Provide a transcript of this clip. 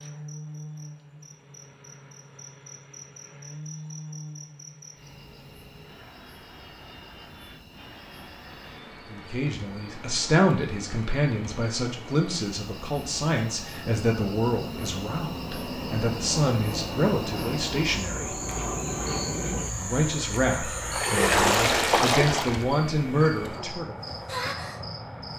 Occasionally astounded his companions by such glimpses of occult science as that the world is round and that the sun is relatively stationary. Righteous wrath, therefore, against the wanton murder of turtles.